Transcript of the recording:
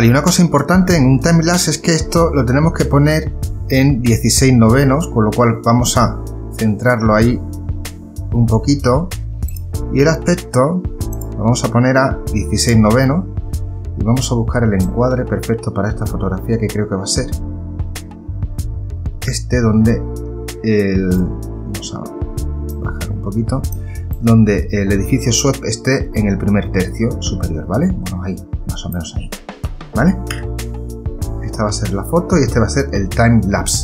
Y una cosa importante en un timelapse es que esto lo tenemos que poner en 16/9, con lo cual vamos a centrarlo ahí un poquito y el aspecto lo vamos a poner a 16/9 y vamos a buscar el encuadre perfecto para esta fotografía, que creo que va a ser este, donde vamos a bajar un poquito, donde el edificio Suez esté en el primer tercio superior, ¿vale? Bueno, ahí, más o menos ahí, ¿vale? Esta va a ser la foto y este va a ser el timelapse.